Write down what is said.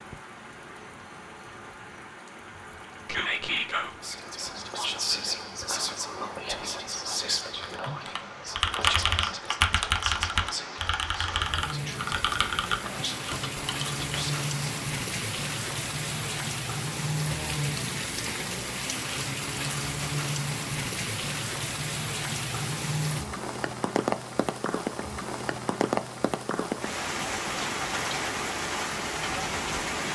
(no speech)